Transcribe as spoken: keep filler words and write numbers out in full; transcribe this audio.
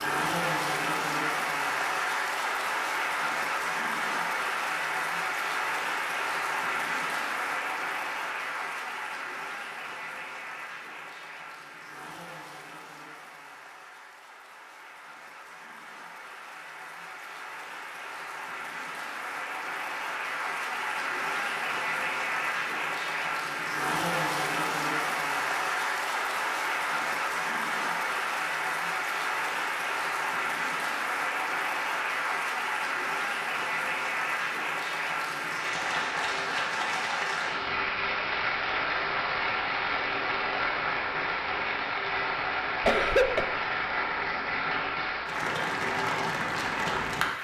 (no speech)